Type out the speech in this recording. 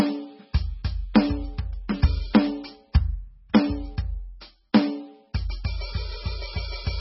(no speech)